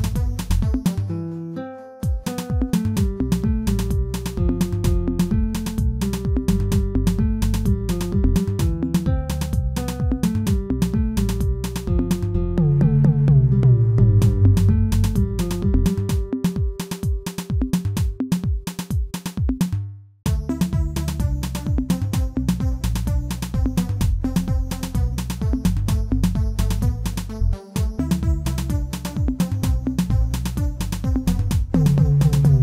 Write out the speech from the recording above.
(no speech)